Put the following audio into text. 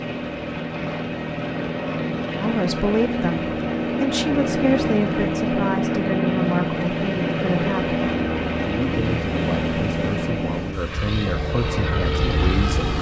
Alice believed them, and she would scarcely have been surprised if any remarkable thing could have happened. Weeping with delight as nurse and Warwick are turning their hearts and heads in ways of